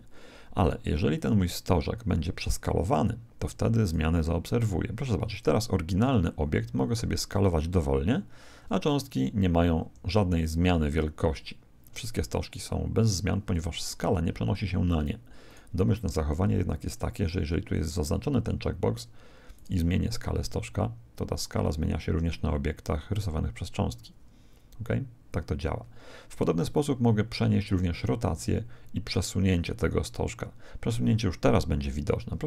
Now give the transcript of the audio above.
Ale jeżeli ten mój stożek będzie przeskalowany, to wtedy zmiany zaobserwuję. Proszę zobaczyć, teraz oryginalny obiekt mogę sobie skalować dowolnie, a cząstki nie mają żadnej zmiany wielkości. Wszystkie stożki są bez zmian, ponieważ skala nie przenosi się na nie. Domyślne zachowanie jednak jest takie, że jeżeli tu jest zaznaczony ten checkbox i zmienię skalę stożka, to ta skala zmienia się również na obiektach rysowanych przez cząstki. Ok? Tak to działa. W podobny sposób mogę przenieść również rotację i przesunięcie tego stożka. Przesunięcie już teraz będzie widoczne.